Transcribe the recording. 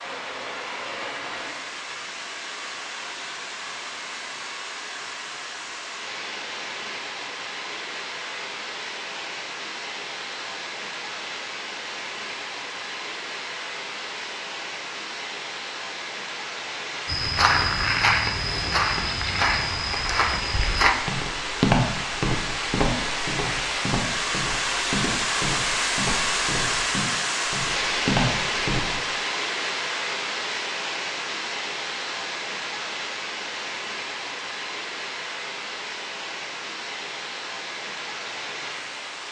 (no speech)